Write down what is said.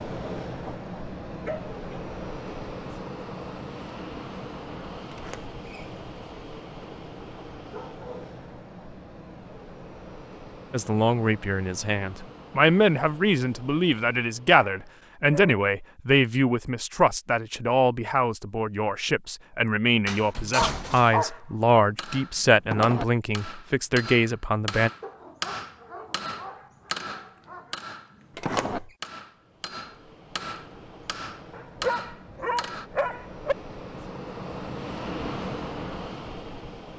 Has the long rapier in his hand. My men have reason to believe that it is gathered, and anyway, they view with mistrust that it should all be housed aboard your ships, and remain in your possession. Eyes, large, deep-set, and unblinking, fix their gaze upon the band.